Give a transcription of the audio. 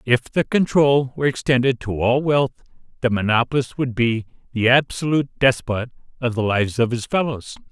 If the control were extended to all wealth, the monopolist would be the absolute despot of the lives of his fellows.